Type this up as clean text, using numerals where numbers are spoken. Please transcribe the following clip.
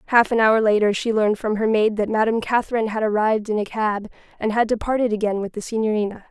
Half an hour later, she learned from her maid that Madame Catherine had arrived in a cab and had departed again with the signorina.